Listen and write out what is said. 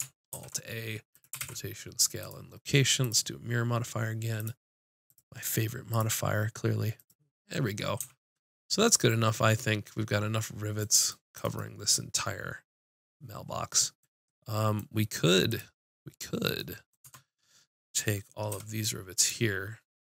Alt-A, rotation, scale, and location. Let's do a mirror modifier again. My favorite modifier, clearly. There we go. So that's good enough, I think. We've got enough rivets covering this entire mailbox. We could take all of these rivets here